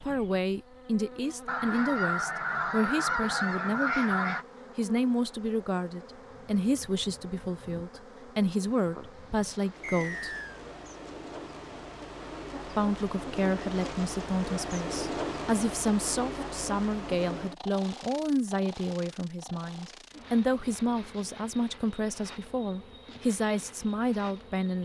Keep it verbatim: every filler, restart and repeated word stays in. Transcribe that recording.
Far away, in the east and in the west, where his person would never be known, his name was to be regarded, and his wishes to be fulfilled, and his word passed like gold. A profound look of care had left Mister Thornton's face, as if some soft summer gale had blown all anxiety away from his mind, and though his mouth was as much compressed as before, his eyes smiled out benignly.